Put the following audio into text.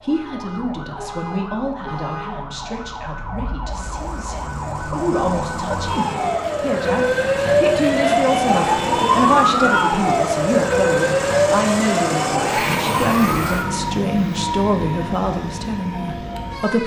He had eluded us when we all had our hands stretched out ready to seize him. We were almost touching him. Here, Jack, get to this real summer. And if I should ever be penniless and you're cold, I know you will. She remembers that strange story her father was telling her of the